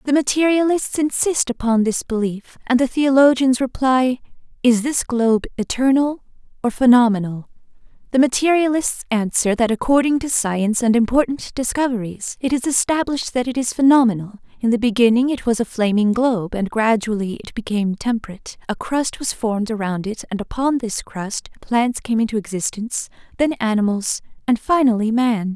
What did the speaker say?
The materialists insist upon this belief, and the theologians reply, is this globe eternal or phenomenal? The materialists answer that according to science and important discoveries, it is established that it is phenomenal. In the beginning it was a flaming globe, and gradually it became temperate. A crust was formed around it, and upon this crust plants came into existence, then animals, and finally man.